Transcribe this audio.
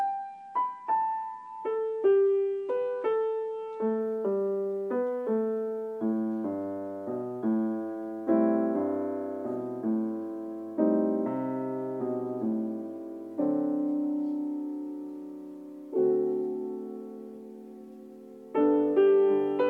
(no speech)